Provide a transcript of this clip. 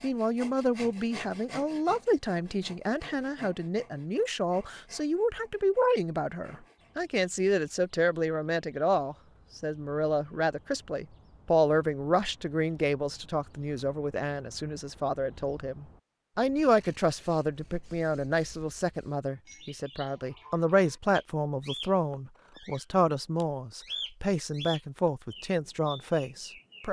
Meanwhile, your mother will be having a lovely time teaching Aunt Hannah how to knit a new shawl, so you won't have to be worrying about her." "I can't see that it's so terribly romantic at all," said Marilla rather crisply. Paul Irving rushed to Green Gables to talk the news over with Anne as soon as his father had told him. "I knew I could trust Father to pick me out a nice little second mother," he said proudly. On the raised platform of the throne was Tardus Moors, pacing back and forth with tense, drawn face.